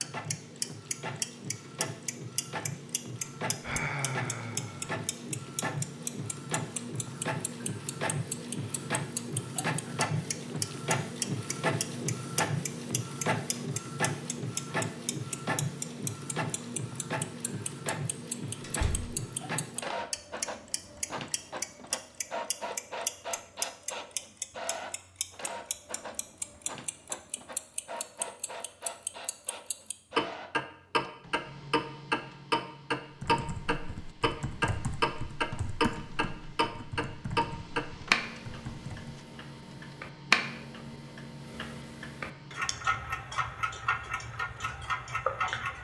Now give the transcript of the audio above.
(no speech)